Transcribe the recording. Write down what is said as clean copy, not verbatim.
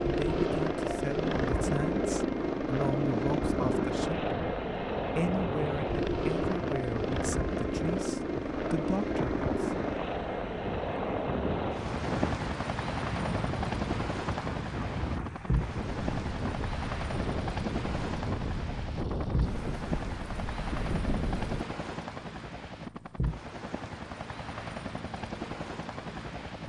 They began to settle on the sands, along the rocks of the ship, anywhere and everywhere except the trees, the dog turtles.